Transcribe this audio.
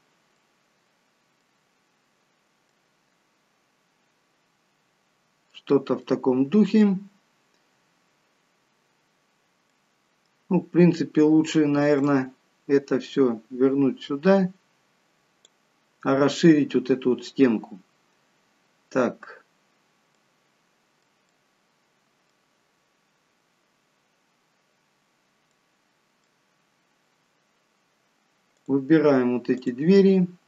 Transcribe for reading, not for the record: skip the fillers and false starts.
Что-то в таком духе. Ну, в принципе, лучше, наверное, это все вернуть сюда, а расширить вот эту вот стенку. Так. Выбираем вот эти двери.